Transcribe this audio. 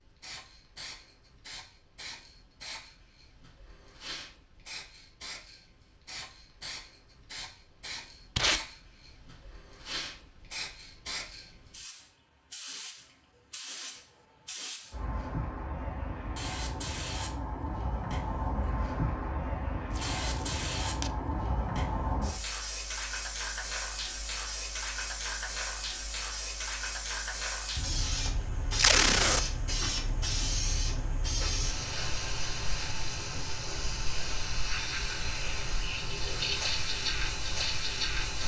(no speech)